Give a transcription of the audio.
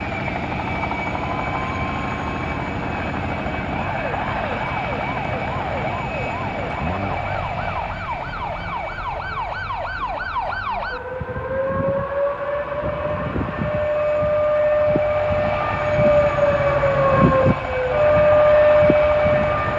(no speech)